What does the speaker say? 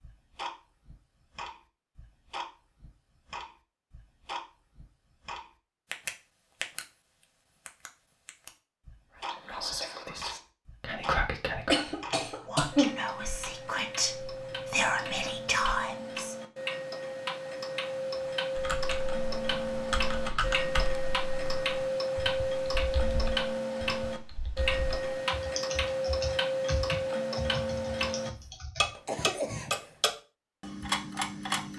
Can you crack it? Want to know a secret? There are many times.